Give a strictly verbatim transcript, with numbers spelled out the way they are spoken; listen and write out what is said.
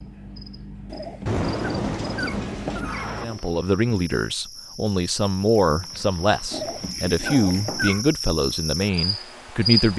Example of the ringleaders, only some more, some less, and a few, being good fellows in the main, could neither be